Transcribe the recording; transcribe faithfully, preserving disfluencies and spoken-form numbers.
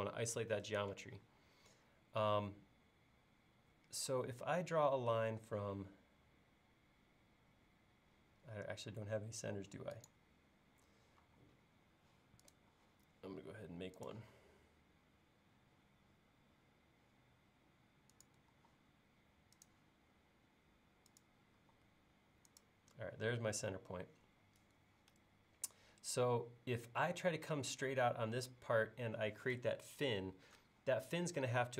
I want to isolate that geometry. Um, so if I draw a line from, I actually don't have any centers, do I? I'm going to go ahead and make one. All right, there's my center point. So if I try to come straight out on this part and I create that fin, that fin's going to have to